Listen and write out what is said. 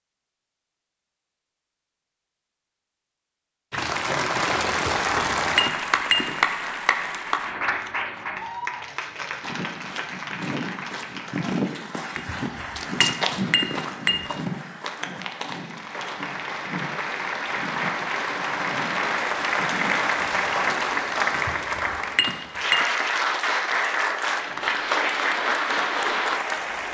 (no speech)